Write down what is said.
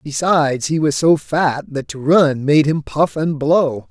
Besides, he was so fat that to run made him puff and blow.